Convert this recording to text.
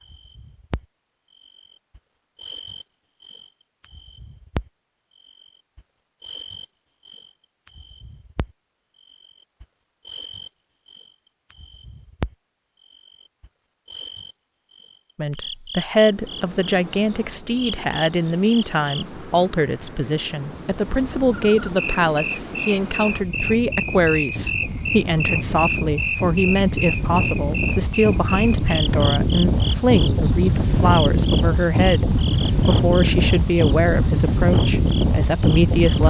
The head of the gigantic steed had, in the meantime, altered its position. At the principal gate of the palace he encountered 3 equerries. He entered softly, for he meant, if possible, to steal behind Pandora and fling the wreath of flowers over her head before she should be aware of his approach. As Epimetheus